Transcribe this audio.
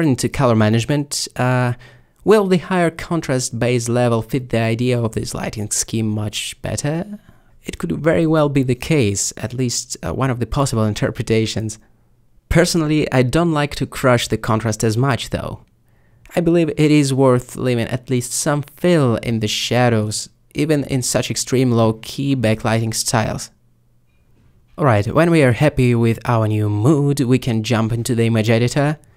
Into color management, will the higher contrast base level fit the idea of this lighting scheme much better? It could very well be the case, at least one of the possible interpretations. Personally, I don't like to crush the contrast as much though. I believe it is worth leaving at least some fill in the shadows, even in such extreme low-key backlighting styles. Alright, when we are happy with our new mood, we can jump into the image editor,